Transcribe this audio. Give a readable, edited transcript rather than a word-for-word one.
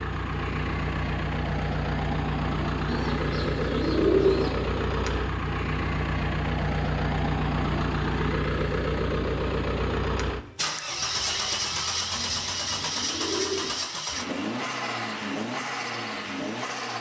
(no speech)